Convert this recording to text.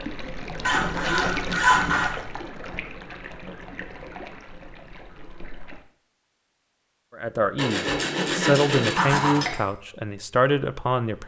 At our ease, settled in the kangaroo couch, and they started upon their